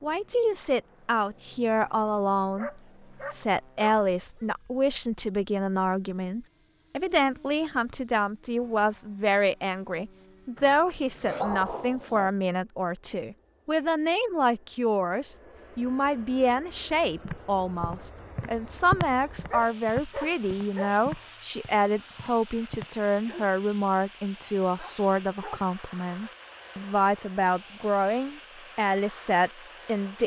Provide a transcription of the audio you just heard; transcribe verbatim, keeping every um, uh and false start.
"Why do you sit out here all alone?" said Alice, not wishing to begin an argument. Evidently, Humpty Dumpty was very angry, though he said nothing for a minute or two. "With a name like yours, you might be any shape, almost. And some eggs are very pretty, you know," she added, hoping to turn her remark into a sort of a compliment. "Advice about growing?" Alice said indignantly.